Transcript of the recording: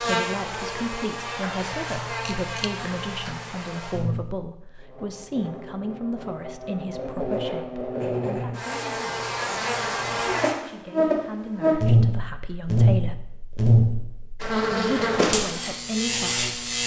So the light was complete when Heswega, who had killed the magician under the form of a bull, was seen coming from the forest in his proper shape, and after she had kissed the magician, she gave her hand in marriage to the happy young tailor. He wouldn't give away at any price,